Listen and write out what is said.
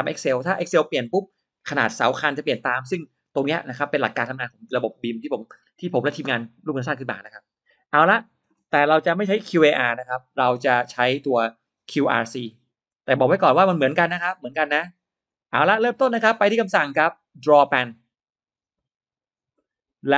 Excel ถ้า Excel เปลี่ยนปุ๊บขนาดเสาคานจะเปลี่ยนตามซึ่งตรงนี้นะครับเป็นหลักการทำงานของระบบ BIM ที่ผมและทีมงานร่วมกันสร้างขึ้นมานะครับเอาละแต่เราจะไม่ใช้ QAR นะครับเราจะใช้ตัว QRC แต่บอกไว้ก่อนว่ามันเหมือนกันนะครับเหมือนกันนะเอาละเริ่มต้นนะครับไปที่คำสั่งครับ Draw Pan